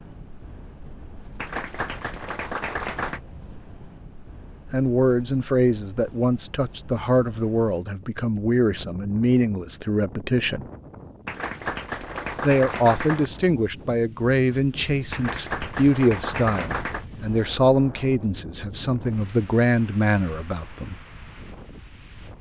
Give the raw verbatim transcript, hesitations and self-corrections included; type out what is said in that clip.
And words and phrases that once touched the heart of the world have become wearisome and meaningless through repetition. They are often distinguished by a grave and chastened beauty of style, and their solemn cadences have something of the grand manner about them.